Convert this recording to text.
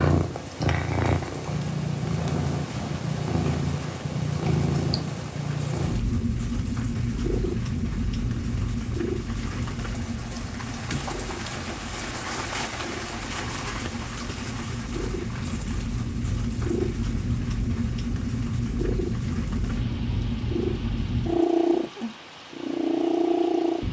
(no speech)